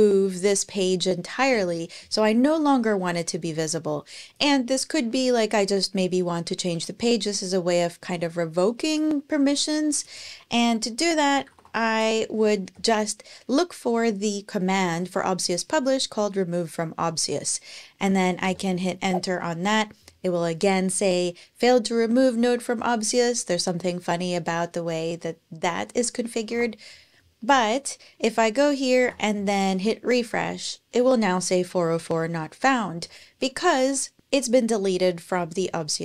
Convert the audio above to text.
remove this page entirely. So I no longer want it to be visible. And this could be like, I just maybe want to change the page. This is a way of kind of revoking permissions. And to do that, I would just look for the command for Obsius Publish called remove from Obsius. And then I can hit enter on that. It will again say failed to remove node from Obsius. There's something funny about the way that that is configured. But if I go here and then hit refresh, it will now say 404 not found because it's been deleted from the Obsius